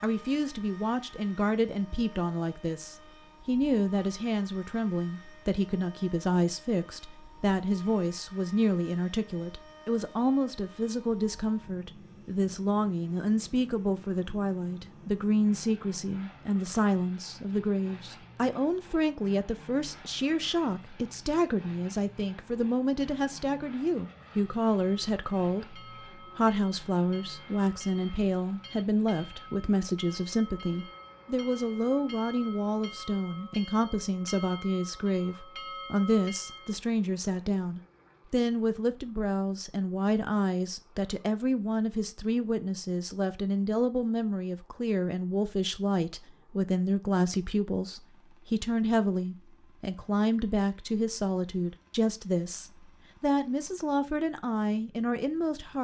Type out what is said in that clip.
I refused to be watched and guarded and peeped on like this. He knew that his hands were trembling, that he could not keep his eyes fixed, that his voice was nearly inarticulate. It was almost a physical discomfort, this longing unspeakable for the twilight, the green secrecy, and the silence of the graves. I own frankly at the first sheer shock it staggered me, as I think for the moment it has staggered you. Few callers had called. Hothouse flowers, waxen and pale, had been left with messages of sympathy. There was a low, rotting wall of stone encompassing Sabatier's grave. On this the stranger sat down. Then, with lifted brows and wide eyes that to every one of his 3 witnesses left an indelible memory of clear and wolfish light within their glassy pupils, he turned heavily and climbed back to his solitude. Just this, that Mrs. Lawford and I, in our inmost heart,